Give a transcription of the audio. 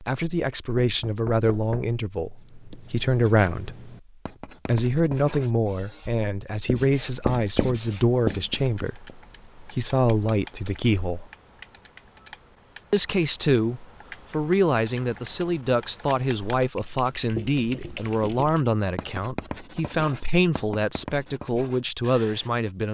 After the expiration of a rather long interval, he turned around, as he heard nothing more, and, as he raised his eyes towards the door of his chamber, he saw a light through the keyhole. This case, too, for realizing that the silly ducks thought his wife a fox indeed, and were alarmed on that account, he found painful that spectacle which to others might have been